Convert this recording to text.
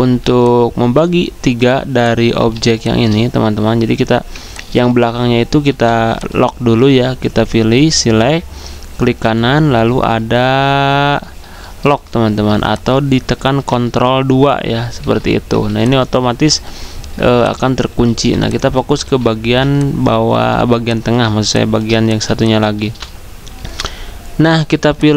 untuk membagi 3 dari objek yang ini teman-teman. Jadi kita yang belakangnya itu kita lock dulu ya, kita pilih select, klik kanan, lalu ada lock teman-teman, atau ditekan Ctrl 2 ya, seperti itu. Nah ini otomatis akan terkunci. Nah kita fokus ke bagian bawah, bagian tengah maksud saya, bagian yang satunya lagi. Nah kita pilih